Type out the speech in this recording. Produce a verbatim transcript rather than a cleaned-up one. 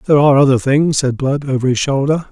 "There are other things," said Blood over his shoulder.